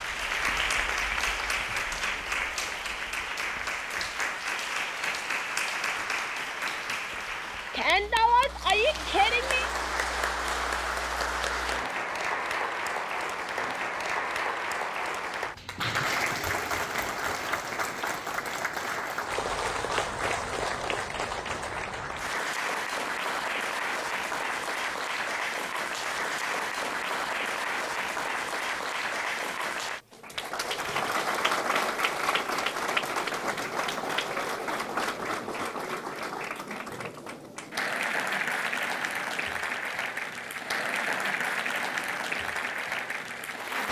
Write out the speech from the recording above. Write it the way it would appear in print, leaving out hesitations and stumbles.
$10? Are you kidding me?